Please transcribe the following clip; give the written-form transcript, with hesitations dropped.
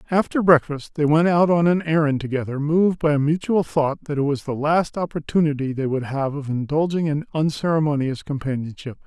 After breakfast, they went out on an errand together, moved by a mutual thought that it was the last opportunity they would have of indulging in unceremonious companionship.